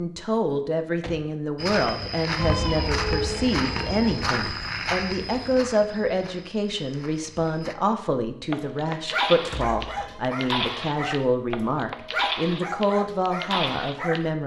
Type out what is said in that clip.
told everything in the world and has never perceived anything. And the echoes of her education respond awfully to the rash footfall, the casual remark, in the cold Valhalla of her memory.